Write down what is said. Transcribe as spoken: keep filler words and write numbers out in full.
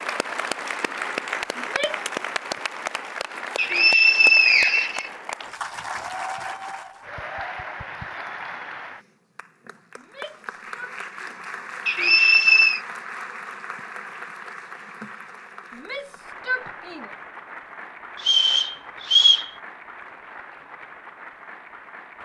(no speech)